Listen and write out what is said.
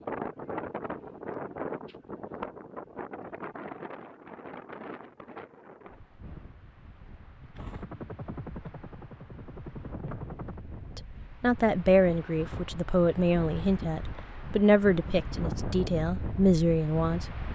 Not that barren grief which the poet may only hint at, but never depict in its detail, misery and want.